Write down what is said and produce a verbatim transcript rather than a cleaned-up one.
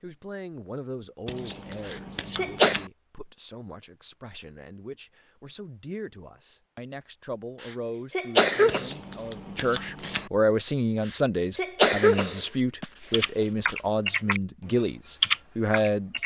He was playing one of those old airs in which we put so much expression and which were so dear to us. My next trouble arose through the of church, where I was singing on Sundays, having a dispute with a Mister Osmond Gillies, who had